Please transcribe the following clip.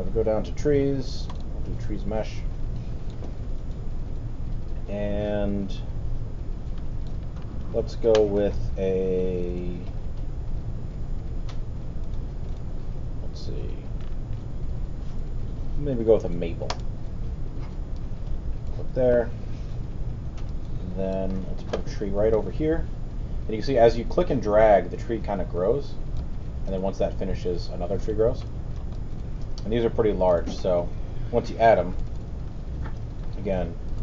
Go down to trees, I'll do trees mesh, and let's go with a, let's see, maybe go with a maple. Click there, and then let's put a tree right over here. And you can see as you click and drag, the tree kind of grows, and then once that finishes, another tree grows. And these are pretty large, so once you add them, again,